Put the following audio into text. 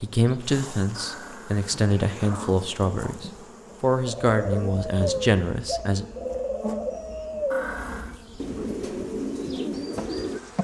He came up to the fence and extended a handful of strawberries, for his gardening was as generous as